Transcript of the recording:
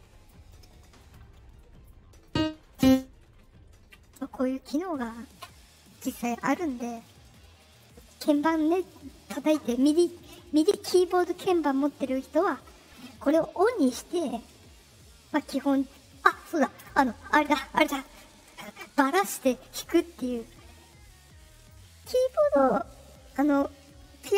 こういう機能が実際あるんで、鍵盤ね叩いてミディキーボード鍵盤持ってる人はこれをオンにして、基本、そうだ、あれだバラして弾くっていうキーボードピ